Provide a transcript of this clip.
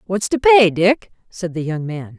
"What's to pay, Dick?" said the young man.